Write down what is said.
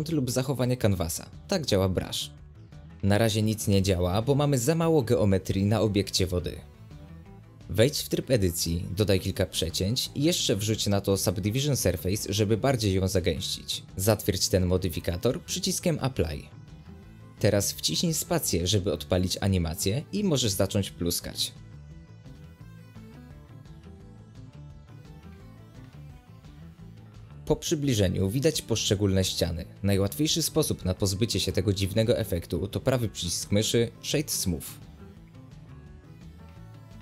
lub zachowanie kanwasa. Tak działa brush. Na razie nic nie działa, bo mamy za mało geometrii na obiekcie wody. Wejdź w tryb edycji, dodaj kilka przecięć i jeszcze wrzuć na to Subdivision Surface, żeby bardziej ją zagęścić. Zatwierdź ten modyfikator przyciskiem Apply. Teraz wciśnij spację, żeby odpalić animację i możesz zacząć pluskać. Po przybliżeniu widać poszczególne ściany. Najłatwiejszy sposób na pozbycie się tego dziwnego efektu to prawy przycisk myszy Shade Smooth.